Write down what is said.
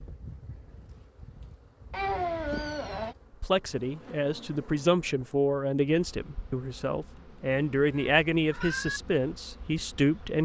Perplexity as to the presumption for and against him to herself, and during the agony of his suspense he stooped and